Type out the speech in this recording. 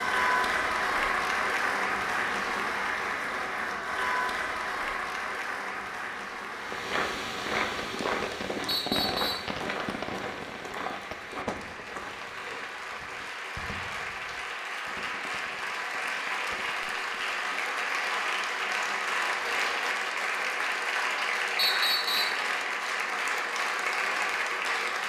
(no speech)